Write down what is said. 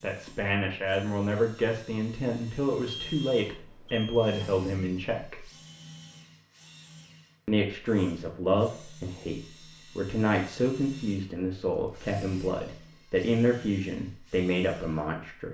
That Spanish admiral never guessed the intent until it was too late, and blood held him in check. The extremes of love and hate were tonight so confused in the soul of Captain Blood that in their fusion they made up a monstrous